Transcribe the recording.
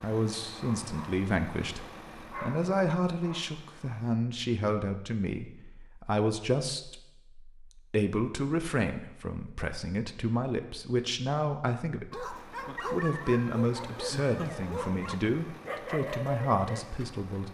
I was instantly vanquished, and as I heartily shook the hand she held out to me, I was just able to refrain from pressing it to my lips, which, now I think of it, would have been a most absurd thing for me to do, straight to my heart as a pistol bolt.